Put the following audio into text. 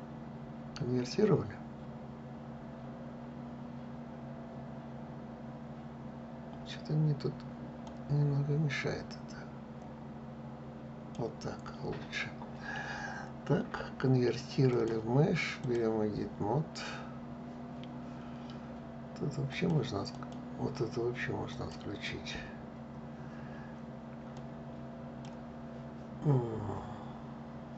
Конвертировали. Что-то мне тут немного мешает это. Вот так лучше. Так, конвертировали в Mesh, берем Edit Mode. Тут вообще можно, вот это вообще можно отключить.